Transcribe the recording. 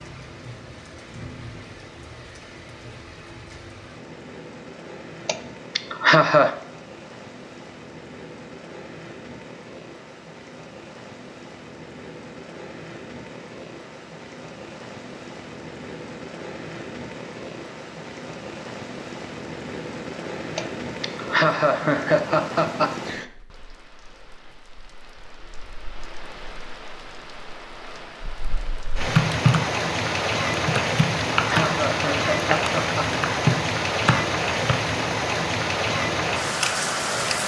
Haha.